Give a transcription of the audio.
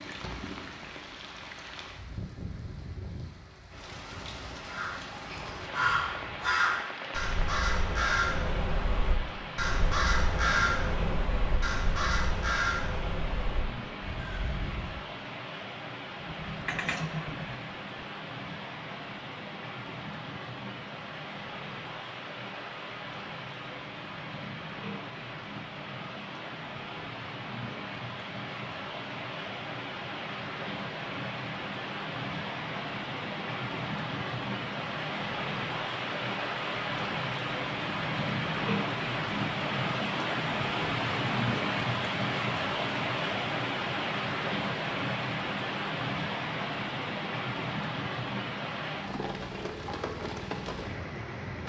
(no speech)